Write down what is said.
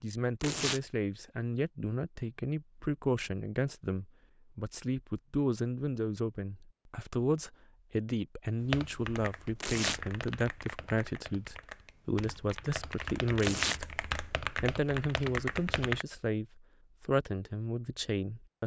dismantled for their slaves, and yet do not take any precaution against them, but sleep with doors and windows open. Afterwards, a deep and mutual love repaid him the debt of gratitude. Ernest was desperately enraged, and telling him he was a contumacious slave, threatened him with the chain.